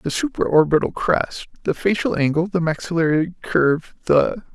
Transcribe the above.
the supraorbital crest, the facial angle, the maxillary curve, the